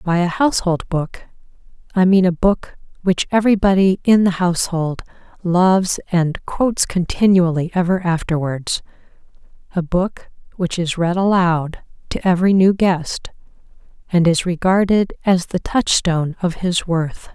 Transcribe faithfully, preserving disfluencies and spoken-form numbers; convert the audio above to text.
By a household book, I mean a book which everybody in the household loves and quotes continually ever afterwards. A book which is read aloud to every new guest and is regarded as the touchstone of his worth.